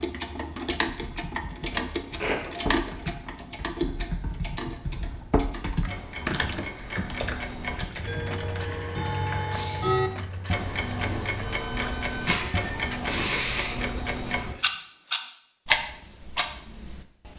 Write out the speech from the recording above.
(no speech)